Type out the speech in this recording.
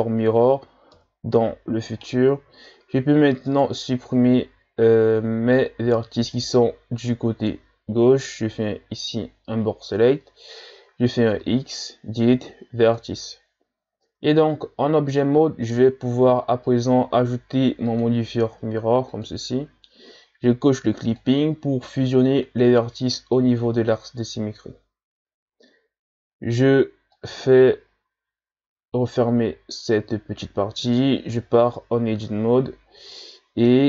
mirror dans le futur. Je peux maintenant supprimer mes vertices qui sont du côté gauche. Je fais ici un board select, je fais un X, delete vertice. Et donc en objet mode, je vais pouvoir à présent ajouter mon modifier mirror comme ceci. Je coche le clipping pour fusionner les vertices au niveau de l'axe de symétrie. Je fais refermer cette petite partie, je pars en edit mode et